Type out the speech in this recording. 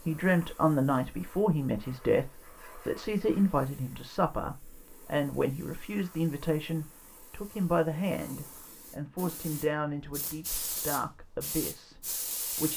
He dreamt on the night before he met his death that Caesar invited him to supper, and when he refused the invitation, took him by the hand and forced him down into a deep, dark abyss, which